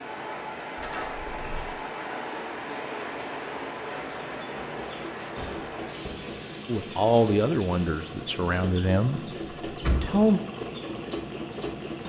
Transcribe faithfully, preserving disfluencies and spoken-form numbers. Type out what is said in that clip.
with all the other wonders that surrounded him. Tell